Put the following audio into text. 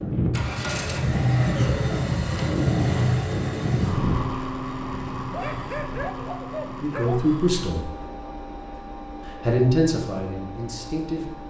We go through Bristol. Had intensified an instinctive